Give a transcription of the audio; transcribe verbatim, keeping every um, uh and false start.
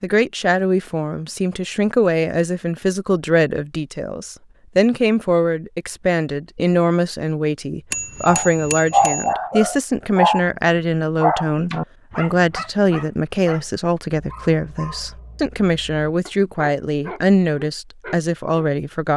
The great shadowy form seemed to shrink away as if in physical dread of details. Then came forward, expanded, enormous and weighty, offering a large hand. The assistant commissioner added in a low tone, "I'm glad to tell you that Michaelis is altogether clear of this." The assistant commissioner withdrew quietly, unnoticed, as if already forgotten.